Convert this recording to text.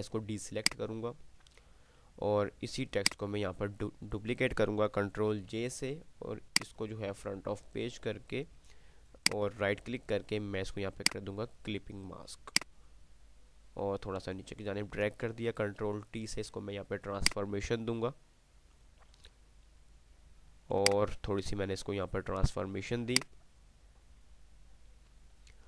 इसको डीसिलेक्ट करूँगा और इसी टेक्स्ट को मैं यहाँ पर डुप्लीकेट करूँगा कंट्रोल J से, और इसको जो है फ्रंट ऑफ पेज करके और राइट क्लिक करके मैं इसको यहाँ पे कर दूँगा क्लिपिंग मास्क, और थोड़ा सा नीचे की जानिब ड्रैग कर दिया। कंट्रोल T से इसको मैं यहाँ पे ट्रांसफॉर्मेशन दूंगा, और थोड़ी सी मैंने इसको यहाँ पर ट्रांसफॉर्मेशन दी।